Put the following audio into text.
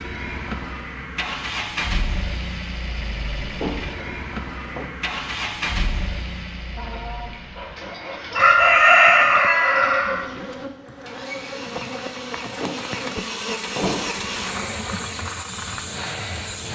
(no speech)